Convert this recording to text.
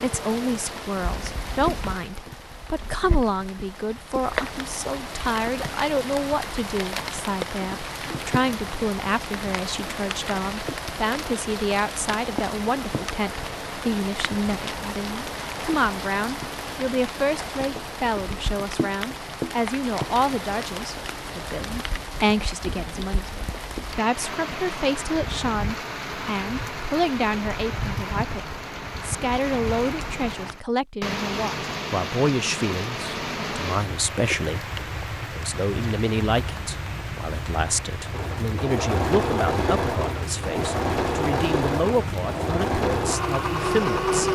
It's only squirrels. Don't mind. But come along and be good, for I'm so tired, I don't know what to do, sighed Belle, trying to pull him after her as she trudged on, bound to see the outside of that wonderful tent, even if she never got in. Come on, Brown. You'll be a first-rate fellow to show us round, as you know all the dodges, said Billy, anxious to get his money's worth. Dab scrubbed her face till it shone, and, pulling down her apron to wipe it, scattered a load of treasures collected in her walk. While boyish feelings, to mine especially, there was no ignominy like it, while it lasted, and an energy of look about the upper part of his face to redeem the lower part from an appearance of effeminacy.